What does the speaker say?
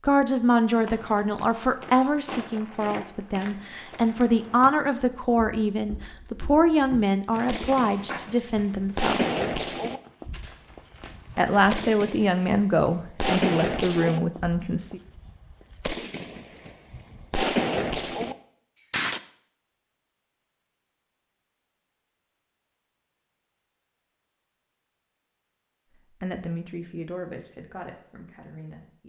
Guards of Monsieur the Cardinal are forever seeking quarrels with them, and for the honor of the corps even, the poor young men are obliged to defend themselves." At last they let the young man go, and he left the room with unconcealed. And that Dmitri Fyodorovitch had got it from Katerina